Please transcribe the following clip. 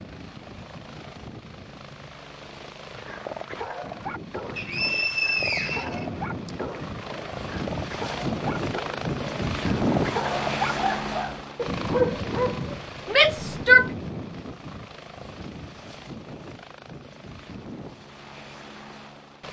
(no speech)